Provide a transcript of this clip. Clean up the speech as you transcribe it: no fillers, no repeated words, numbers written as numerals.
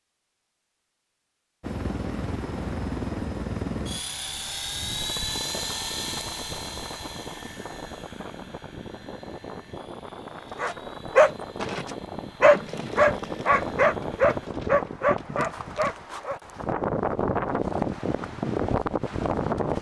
(no speech)